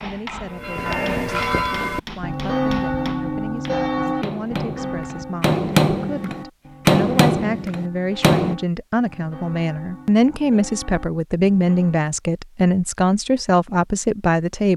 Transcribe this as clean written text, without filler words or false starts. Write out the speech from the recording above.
And then he said, okay, now I'm going to be flying up and down, opening his mouth as if he wanted to express his mind, and he couldn't, and otherwise acting in a very strange and unaccountable manner. And then came Mrs. Pepper with the big mending basket, and ensconced herself opposite by the table.